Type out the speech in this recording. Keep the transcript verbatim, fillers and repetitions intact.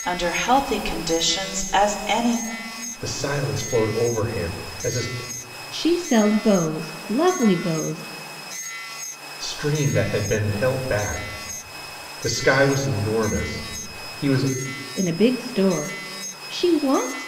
under healthy conditions as any. The silence flowed over him as his... She sold bows, lovely bows. Stream that had been held back. The sky was enormous. He was... in a big store. She wants